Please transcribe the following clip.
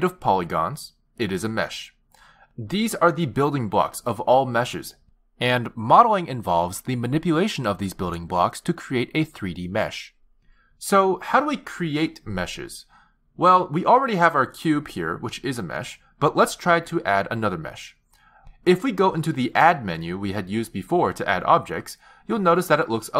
of polygons, it is a mesh. These are the building blocks of all meshes, and modeling involves the manipulation of these building blocks to create a 3D mesh. So how do we create meshes? Well, we already have our cube here, which is a mesh, but let's try to add another mesh. If we go into the Add menu we had used before to add objects, you'll notice that it looks a